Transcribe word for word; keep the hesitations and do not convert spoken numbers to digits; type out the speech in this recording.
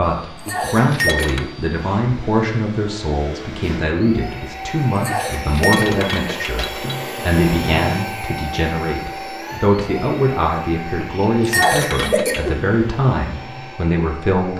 But gradually, the divine portion of their souls became diluted with too much of the mortal admixture, and they began to degenerate, though to the outward eye they appeared glorious as ever at the very time when they were filled